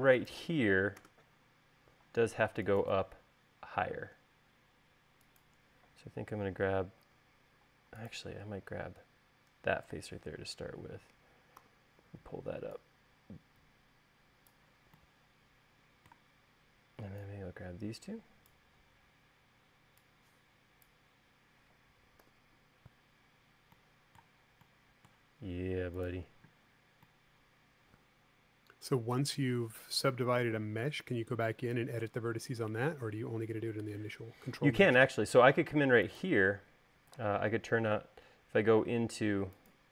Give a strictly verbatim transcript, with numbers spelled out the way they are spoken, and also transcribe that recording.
right here does have to go up higher. So I think I'm going to grab, actually I might grab that face right there to start with. Pull that up. And then maybe I'll grab these two. Yeah, buddy. So once you've subdivided a mesh, can you go back in and edit the vertices on that, or do you only get to do it in the initial control? You mesh? Can actually. So I could come in right here. Uh, I could turn out, if I go into